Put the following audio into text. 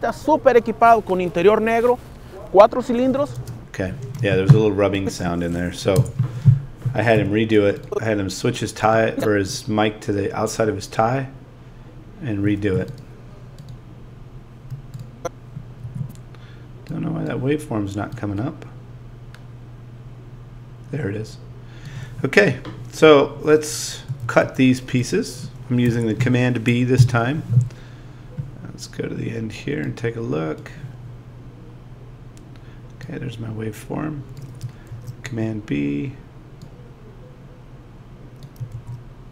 Está súper equipado con interior negro, 4 cilindros. Okay, yeah, there's a little rubbing sound in there, so I had him redo it. I had him switch his tie or his mic to the outside of his tie and redo it. Don't know why that waveform's not coming up. There it is. Okay, so let's cut these pieces. I'm using the Command B this time. Let's go to the end here and take a look. Okay, there's my waveform. Command B.